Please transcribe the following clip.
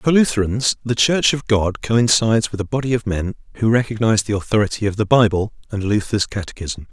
For Lutherans, the Church of God coincides with a body of men who recognize the authority of the Bible and Luther's Catechism.